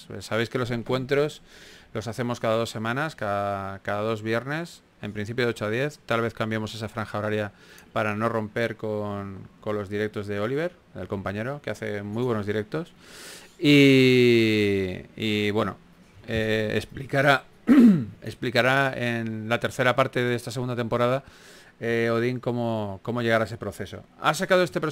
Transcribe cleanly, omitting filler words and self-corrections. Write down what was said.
Sabéis que los encuentros los hacemos cada 2 semanas, cada 2 viernes, en principio de 8 a 10. Tal vez cambiemos esa franja horaria para no romper con los directos de Oliver, el compañero, que hace muy buenos directos. Y bueno, explicará en la tercera parte de esta segunda temporada Odín cómo llegar a ese proceso. Ha sacado este